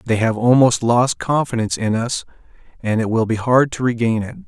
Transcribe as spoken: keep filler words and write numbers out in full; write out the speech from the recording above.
They have almost lost confidence in us, and it will be hard to regain it.